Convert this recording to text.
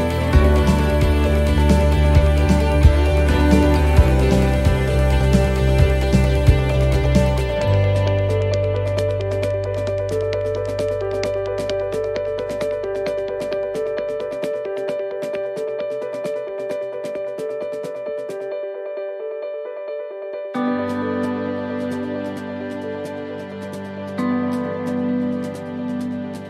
(no speech)